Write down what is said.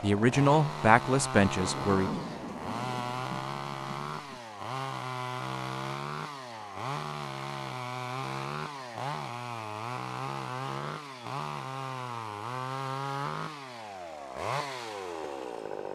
The original, backless benches were